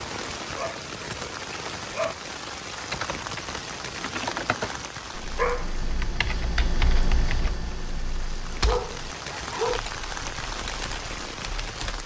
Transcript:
(no speech)